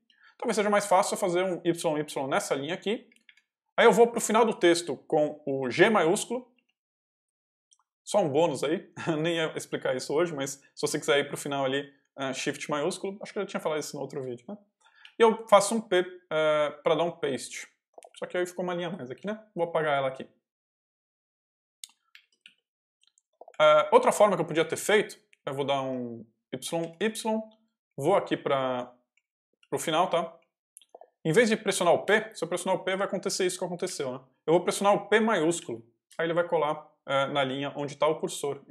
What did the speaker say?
Talvez seja mais fácil fazer um YY nessa linha aqui. Aí eu vou para o final do texto com o G maiúsculo. Só um bônus aí, nem ia explicar isso hoje, mas se você quiser ir para o final ali, Shift maiúsculo, acho que eu já tinha falado isso no outro vídeo, né? E eu faço um P para dar um paste. Só que aí ficou uma linha a mais aqui, né? Vou apagar ela aqui. Outra forma que eu podia ter feito, eu vou dar um YY, vou aqui para o final, tá? Em vez de pressionar o P, se eu pressionar o P vai acontecer isso que aconteceu, né? Eu vou pressionar o P maiúsculo, aí ele vai colar na linha onde está o cursor.